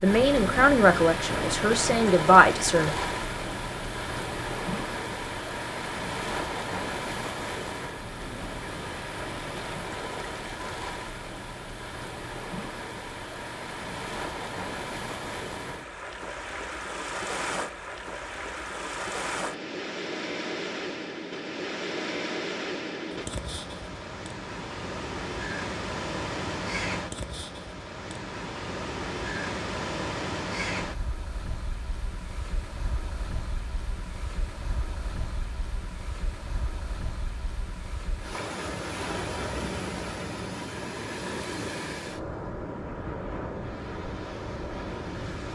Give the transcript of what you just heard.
The main and crowning recollection was her saying goodbye to Sir...